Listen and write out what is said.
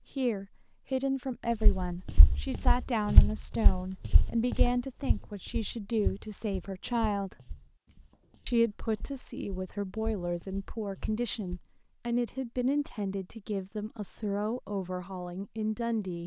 Here, hidden from everyone, she sat down on a stone and began to think what she should do to save her child. She had put to sea with her boilers in poor condition, and it had been intended to give them a thorough overhauling in Dundee.